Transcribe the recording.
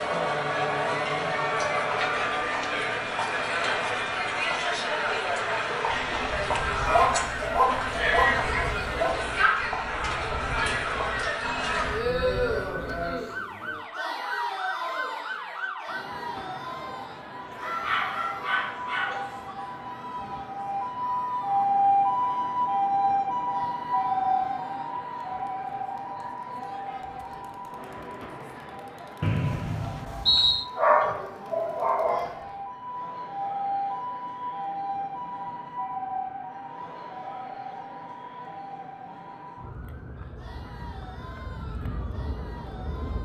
(no speech)